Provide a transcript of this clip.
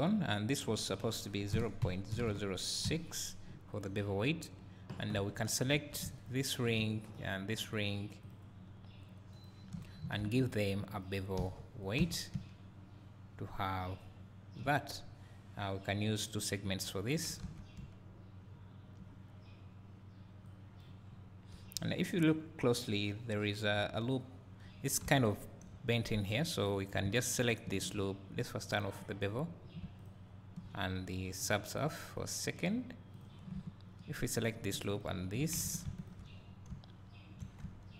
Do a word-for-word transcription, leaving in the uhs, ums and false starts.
and this was supposed to be zero point zero zero six for the bevel weight, and now we can select this ring and this ring and give them a bevel weight to have that. Uh, we can use two segments for this. And if you look closely, there is a, a loop. It's kind of bent in here, so we can just select this loop. Let's first turn off the bevel and the subs off for a second. If we select this loop and this,